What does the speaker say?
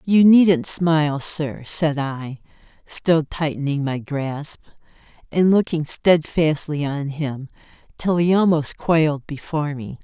"You needn't smile, sir," said I, still tightening my grasp, and looking steadfastly on him till he almost quailed before me.